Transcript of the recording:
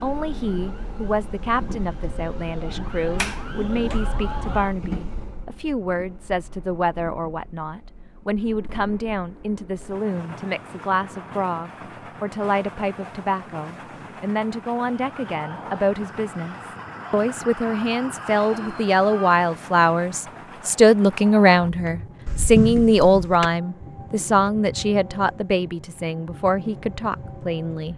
Only he, who was the captain of this outlandish crew, would maybe speak to Barnaby, a few words as to the weather or whatnot, when he would come down into the saloon to mix a glass of grog, or to light a pipe of tobacco, and then to go on deck again about his business. Joyce, with her hands filled with the yellow wildflowers, stood looking around her, singing the old rhyme, the song that she had taught the baby to sing before he could talk plainly.